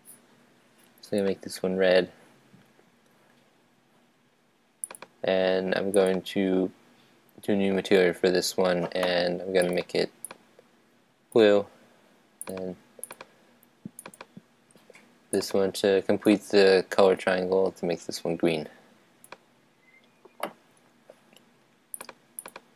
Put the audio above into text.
So I'm going to make this one red. And I'm going to do new material for this one, and I'm going to make it blue. And this one to complete the color triangle to make this one green.